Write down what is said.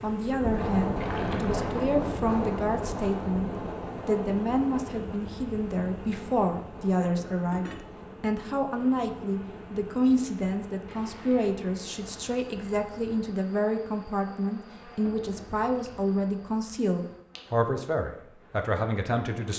On the other hand, it was clear from the guard's statement that the man must have been hidden there before the others arrived, and how unlikely the coincidence that conspirators should stray exactly into the very compartment in which a spy was already concealed. Harper's Ferry, after having attempted to